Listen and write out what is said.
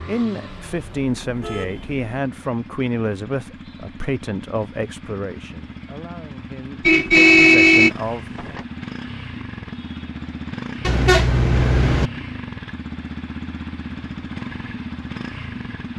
In 1578 he had from Queen Elizabeth a patent of exploration, allowing him to take possession of